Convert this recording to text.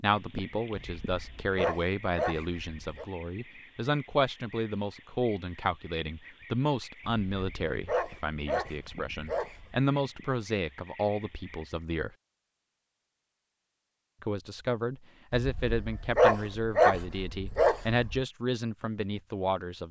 Now the people, which is thus carried away by the illusions of glory, is unquestionably the most cold and calculating, the most unmilitary, if I may use the expression, and the most prosaic of all the peoples of the earth. Was discovered, as if it had been kept in reserve by the deity, and had just risen from beneath the waters of